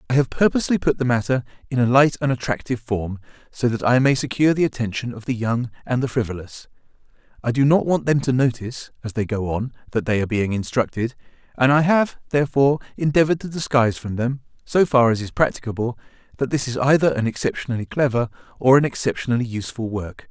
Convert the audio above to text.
I have purposely put the matter in a light and attractive form so that I may secure the attention of the young and the frivolous. I do not want them to notice, as they go on, that they are being instructed, and I have, therefore, endeavoured to disguise from them, so far as is practicable, that this is either an exceptionally clever or an exceptionally useful work.